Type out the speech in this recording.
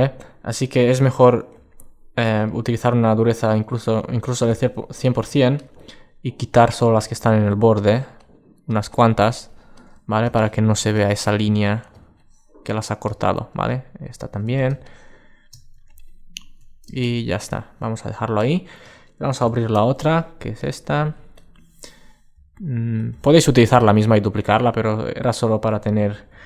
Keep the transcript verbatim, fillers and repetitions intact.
¿eh? Así que es mejor eh, utilizar una dureza incluso, incluso de cien por cien y quitar solo las que están en el borde, unas cuantas, ¿vale? Para que no se vea esa línea que las ha cortado, ¿vale? Esta también. Y ya está, vamos a dejarlo ahí. Vamos a abrir la otra, que es esta. Mm, podéis utilizar la misma y duplicarla, pero era solo para tener